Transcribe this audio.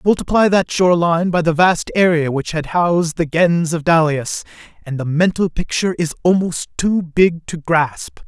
Multiply that shoreline by the vast area which had housed the Gens of Dalius, and the mental picture is almost too big to grasp.